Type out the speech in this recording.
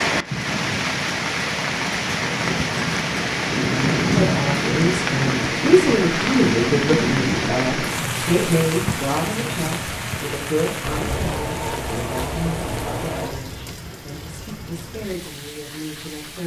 Recently, we've been looking at each other. Kate made broad of the top with a good honest collar and a button of the other. And disparagingly of me to my friend.